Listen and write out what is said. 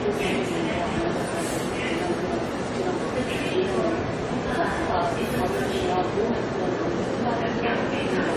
(no speech)